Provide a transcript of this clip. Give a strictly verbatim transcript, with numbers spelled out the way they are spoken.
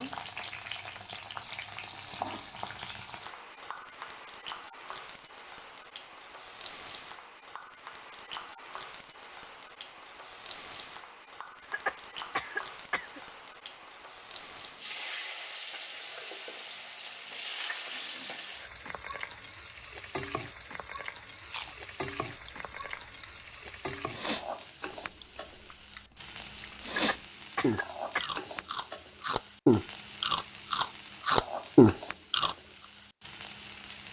Mm. Mm.